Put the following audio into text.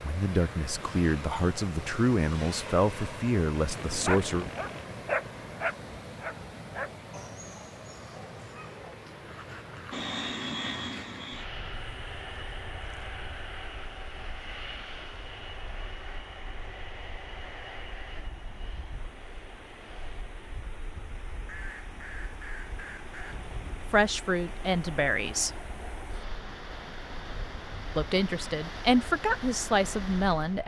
When the darkness cleared, the hearts of the true animals fell for fear lest the sorcerer fresh fruit and berries. Looked interested and forgot his slice of melon